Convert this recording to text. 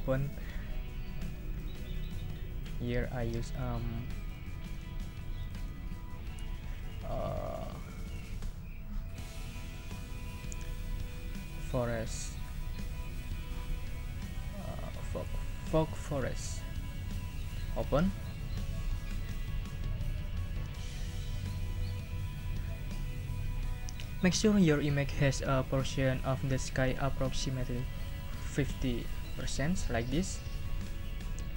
open. Here I use forest, fog forest. Open. Make sure your image has a portion of the sky approximately 50%, like this.